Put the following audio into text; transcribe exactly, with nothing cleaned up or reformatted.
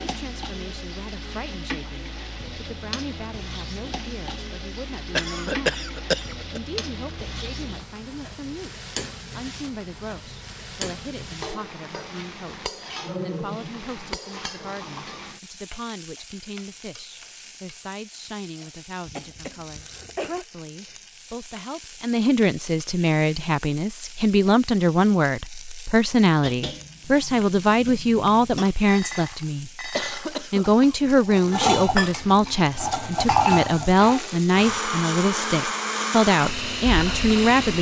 This transformation rather frightened Jacob, but the brownie bade him have no fear, or he would not be in any harm. Indeed, he hoped that Jacob might find him with some meat, unseen by the Grosch, Willa hid it in the pocket of her green coat, and then followed her hostess into the garden, into the pond which contained the fish, their sides shining with a thousand different colors. Truthfully, both the helps and the hindrances to married happiness can be lumped under one word: personality. First, I will divide with you all that my parents left me. And going to her room, she opened a small chest and took from it a bell, a knife, and a little stick, held out, and, turning rapidly